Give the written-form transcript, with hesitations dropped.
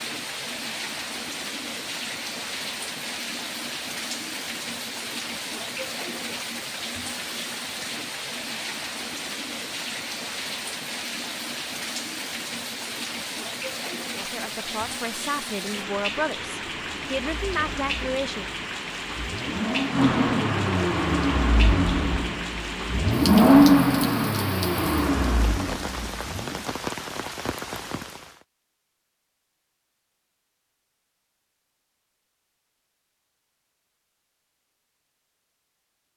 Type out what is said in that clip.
Of the plot for assassinating the Royal Brothers. He had written that declaration.